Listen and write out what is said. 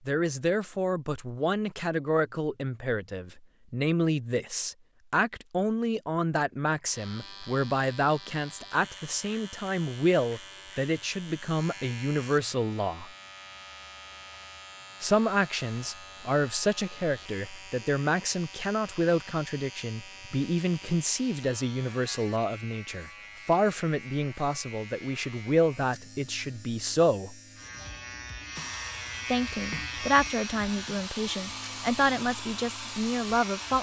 There is therefore but one categorical imperative, namely this: act only on that maxim whereby thou canst at the same time will that it should become a universal law. Some actions are of such a character that their maxim cannot without contradiction be even conceived as a universal law of nature, far from it being possible that we should will that it should be so. Thanked him, but after a time he grew impatient, and thought it must be just mere love of fault